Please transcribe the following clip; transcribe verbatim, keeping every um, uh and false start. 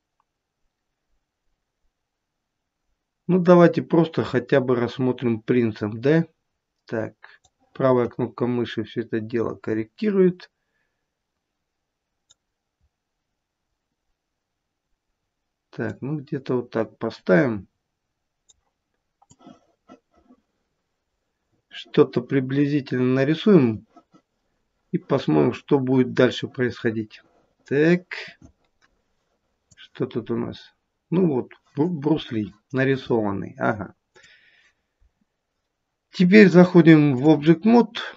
Ну, давайте просто хотя бы рассмотрим принцип, да? Так, правая кнопка мыши все это дело корректирует. Так, ну где-то вот так поставим. Что-то приблизительно нарисуем. И посмотрим, что будет дальше происходить. Так. Что тут у нас? Ну вот, Брюс Ли нарисованный. Ага. Теперь заходим в Object Mode.